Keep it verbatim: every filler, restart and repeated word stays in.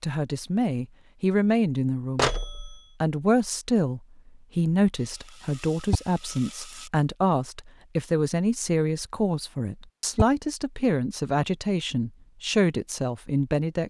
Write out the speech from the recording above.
To her dismay, he remained in the room, and worse still, he noticed her daughter's absence and asked if there was any serious cause for it. The slightest appearance of agitation showed itself in Bennydeck's